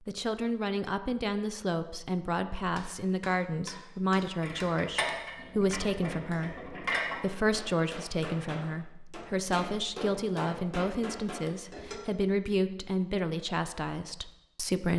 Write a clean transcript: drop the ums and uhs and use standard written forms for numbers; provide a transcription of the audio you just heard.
The children running up and down the slopes and broad paths in the gardens reminded her of George, who was taken from her. The first George was taken from her. Her selfish, guilty love in both instances had been rebuked and bitterly chastised.